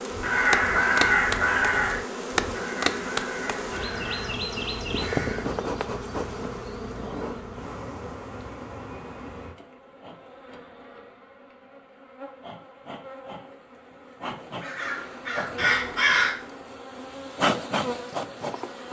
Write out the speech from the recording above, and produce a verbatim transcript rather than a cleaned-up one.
(no speech)